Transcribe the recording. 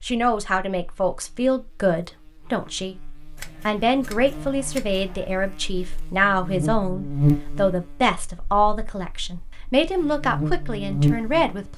She knows how to make folks feel good, don't she? And Ben gratefully surveyed the Arab chief, now his own, though the best of all the collection. Made him look up quickly and turn red with